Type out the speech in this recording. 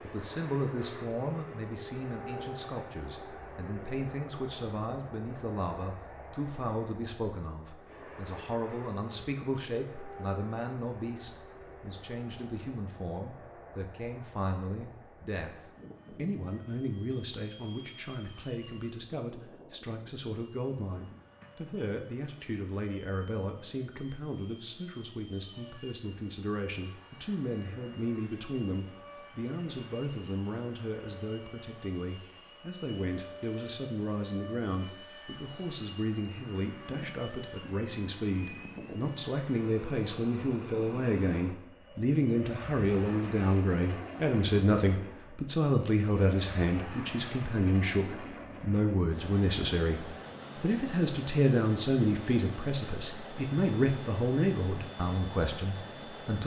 The symbol of this form may be seen in ancient sculptures and in paintings which survived beneath the lava, too foul to be spoken of, as a horrible and unspeakable shape, neither man nor beast, was changed into human form. There came finally death. Anyone owning real estate on which China clay can be discovered strikes a sort of gold mine. To her, the attitude of Lady Arabella seemed compounded of social sweetness and personal consideration. The two men held Mimi between them, the arms of both of them round her as though protectingly. As they went, there was a sudden rise in the ground, but the horses, breathing heavily, dashed up it at racing speed, not slackening their pace when the hill fell away again, leaving them to hurry along the downgrade. Adam said nothing, but silently held out his hand, which his companion shook. No words were necessary. "But if it has to tear down so many feet of precipice, it may wreck the whole neighbourhood," Alan questioned.